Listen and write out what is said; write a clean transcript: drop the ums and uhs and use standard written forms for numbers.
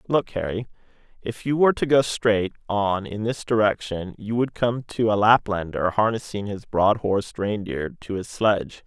Look, Harry, if you were to go straight on in this direction, you would come to a Laplander harnessing his broad-horsed reindeer to his sledge.